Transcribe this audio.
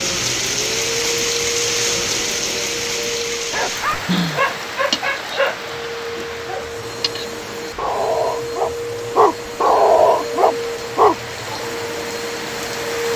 (no speech)